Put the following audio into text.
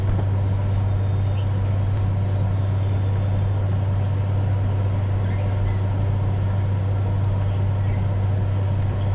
(no speech)